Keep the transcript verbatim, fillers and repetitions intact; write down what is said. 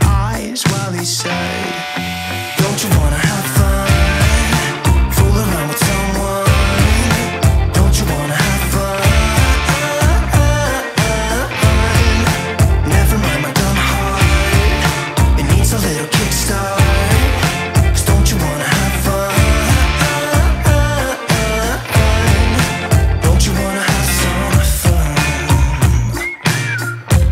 eyes while he said, don't you wanna have fun? Fool around with someone. Don't you wanna have fun? Never mind my dumb heart, it needs a little kickstart. Cause don't you wanna have fun? Don't you wanna have